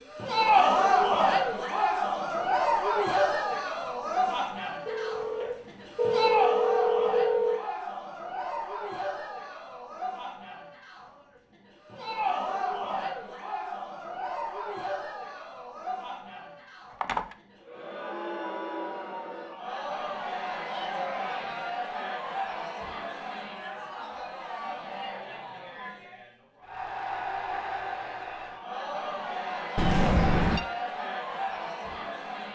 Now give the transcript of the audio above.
(no speech)